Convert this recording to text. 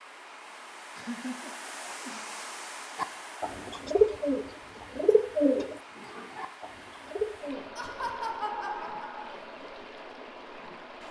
(no speech)